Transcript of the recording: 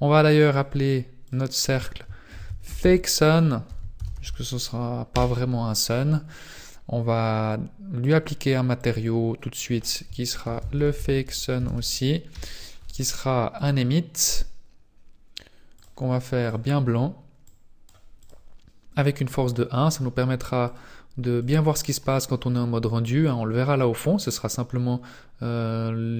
On va d'ailleurs appeler notre cercle fake sun, puisque ce ne sera pas vraiment un sun. On va lui appliquer un matériau tout de suite qui sera le fake sun aussi, qui sera un emit qu'on va faire bien blanc avec une force de 1. Ça nous permettra de bien voir ce qui se passe quand on est en mode rendu. On le verra là au fond, ce sera simplement